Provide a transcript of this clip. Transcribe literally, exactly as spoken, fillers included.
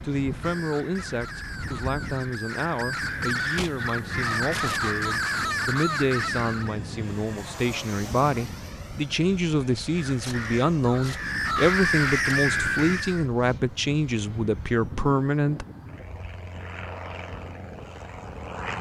To the ephemeral insect, whose lifetime is an hour, a year might seem an awful period, the midday sun might seem a normal stationary body, the changes of the seasons would be unknown, everything but the most fleeting and rapid changes would appear permanent,